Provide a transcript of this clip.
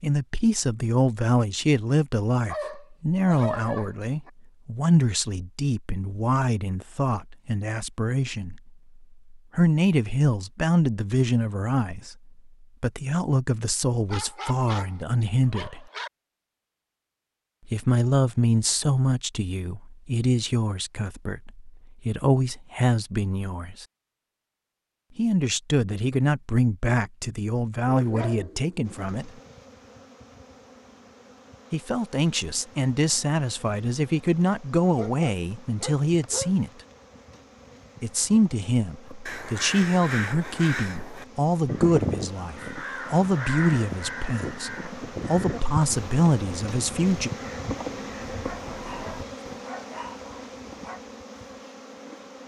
In the peace of the old valley she had lived a life, narrow outwardly, wondrously deep and wide in thought and aspiration. Her native hills bounded the vision of her eyes, but the outlook of the soul was far and unhindered. If my love means so much to you, it is yours, Cuthbert. It always has been yours. He understood that he could not bring back to the old valley what he had taken from it. He felt anxious and dissatisfied, as if he could not go away until he had seen it. It seemed to him that she held in her keeping all the good of his life, all the beauty of his past, all the possibilities of his future.